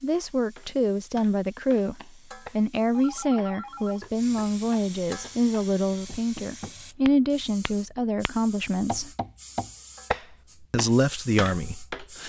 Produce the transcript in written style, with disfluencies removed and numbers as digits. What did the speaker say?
This work, too, is done by the crew, and every sailor who has been long voyages is a little of a painter, in addition to his other accomplishments. Has left the army.